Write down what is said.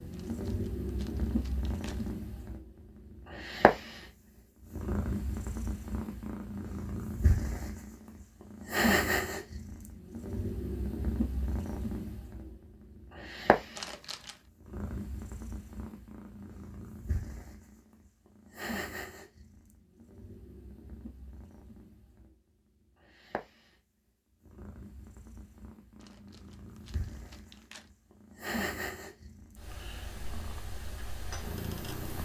(no speech)